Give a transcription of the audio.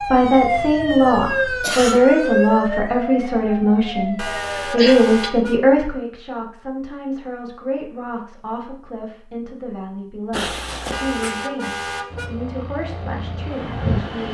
By that same law, for there is a law for every sort of motion, it is that the earthquake shock sometimes hurls great rocks off a cliff into the valley below, into horseflesh too, which